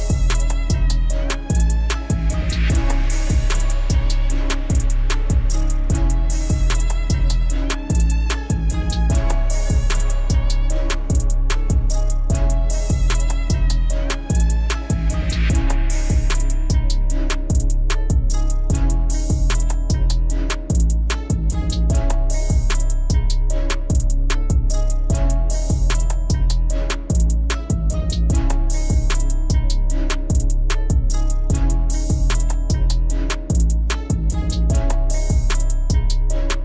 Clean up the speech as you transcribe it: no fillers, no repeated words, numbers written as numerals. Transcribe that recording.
(no speech)